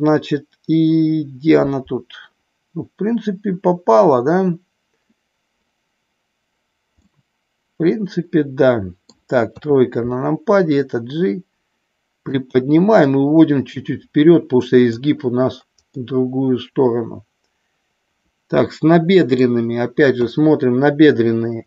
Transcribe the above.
Значит, и где она тут? Ну, в принципе, попала, да? В принципе, да. Так, тройка на нампаде, это G. Приподнимаем и уводим чуть-чуть вперед, потому что изгиб у нас в другую сторону. Так, с набедренными, опять же, смотрим набедренные.